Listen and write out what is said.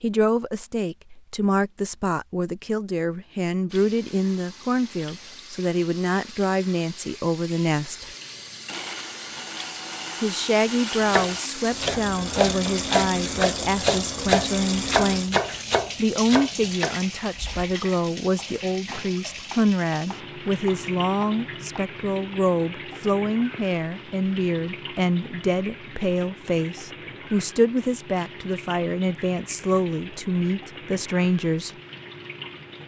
He drove a stake to mark the spot where the killdeer hen brooded in the cornfield so that he would not drive Nancy over the nest. His shaggy brows swept down over his eyes like ashes quenching flame. The only figure untouched by the glow was the old priest Hunrad, with his long spectral robe, flowing hair and beard, and dead pale face, who stood with his back to the fire and advanced slowly to meet the strangers.